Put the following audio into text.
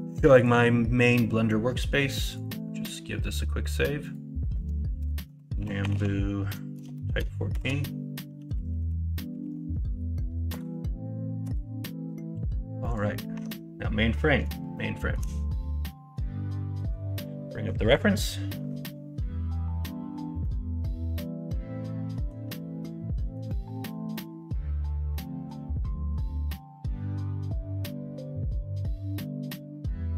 showing my main Blender workspace. Just give this a quick save. Nambu Type 14. All right, now mainframe. Bring up the reference.